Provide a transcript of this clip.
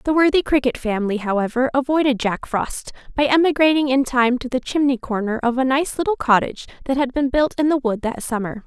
The worthy cricket family, however, avoided Jack Frost by emigrating in time to the chimney corner of a nice little cottage that had been built in the wood that summer.